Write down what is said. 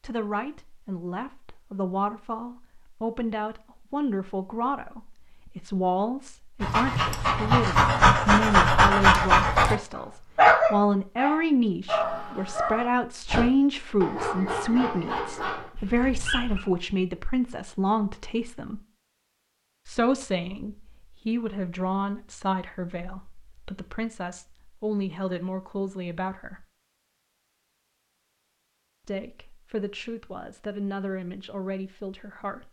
To the right and left of the waterfall opened out a wonderful grotto, its walls and arches glittered with many-colored rock crystals, while in every niche were spread out strange fruits and sweetmeats, the very sight of which made the princess long to taste them. So saying, he would have drawn aside her veil, but the princess only held it more closely about her. For the truth was that another image already filled her heart,